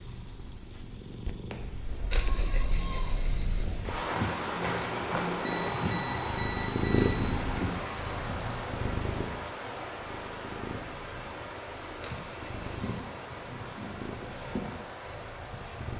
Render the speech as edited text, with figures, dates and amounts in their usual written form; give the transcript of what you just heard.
(no speech)